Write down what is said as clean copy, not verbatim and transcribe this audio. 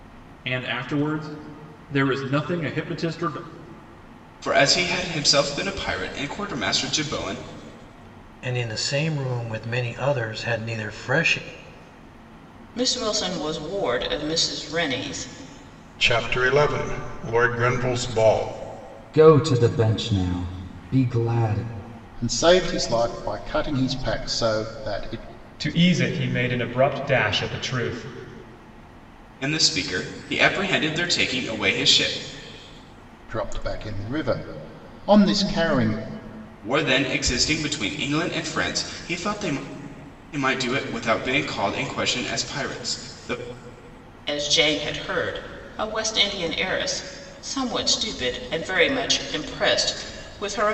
And afterwards, there is nothing a hypnotist or... For as he had himself been a pirate and quartermaster to Bowen, and in the same room with many others had neither fresh... Mr. Wilson was ward of Mrs. Rennie's. Chapter 11. Lord Grenville's Ball. Go to the bench now. Be glad. And saved his life by cutting his pack so that it... To ease it, he made an abrupt dash at the truth. And the speaker, he apprehended their taking away his ship. Dropped back in the river. On this carrying... War then existing between England and France, he thought they might do it without being called in question as pirates. As Jane had heard, a West Indian heiress, somewhat stupid and very much impressed with her